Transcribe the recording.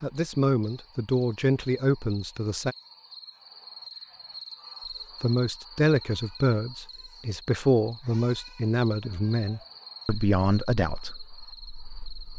At this moment the door gently opens to the sound. The most delicate of birds is before the most enamoured of men. Beyond a doubt.